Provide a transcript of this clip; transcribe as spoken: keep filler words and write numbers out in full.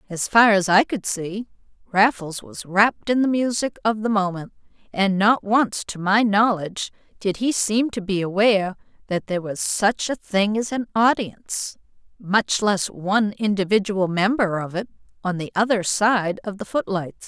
As far as I could see, Raffles was wrapped in the music of the moment, and not once, to my knowledge, did he seem to be aware that there was such a thing as an audience, much less one individual member of it on the other side of the footlights.